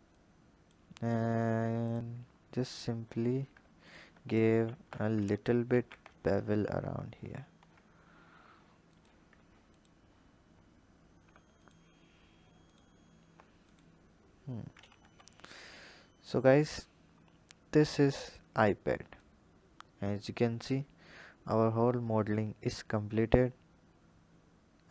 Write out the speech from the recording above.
and just simply give a little bit bevel around here. So guys, this is iPad. As you can see, our whole modeling is completed